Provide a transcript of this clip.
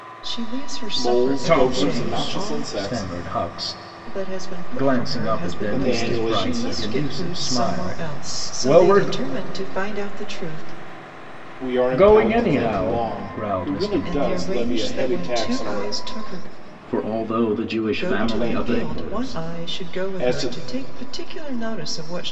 She leaves her supper stammered Hux, but has been glancing up at them with his bright, elusive smile. So well, determined to find out the truth. We are going anyhow, growled Mr. And they arranged that when 2 eyes took her, for although the Jewish family of one eye should go with her to take particular notice of what